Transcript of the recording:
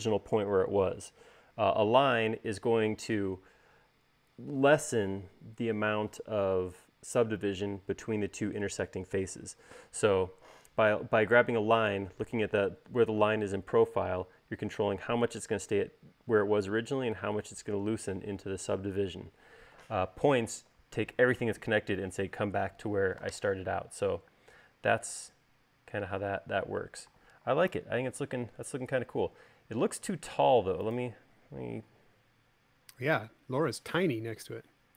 original point where it was. A line is going to lessen the amount of subdivision between the two intersecting faces. So by grabbing a line, looking at where the line is in profile, you're controlling how much it's going to stay at where it was originally and how much it's going to loosen into the subdivision. Points take everything that's connected and say come back to where I started out. So that's kind of how that works. I like it. I think that's looking kind of cool. It looks too tall though. Let me. Yeah, Laura's tiny next to it.